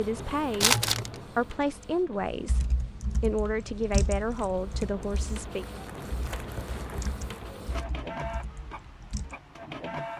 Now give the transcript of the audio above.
It is paved or placed endways in order to give a better hold to the horse's feet.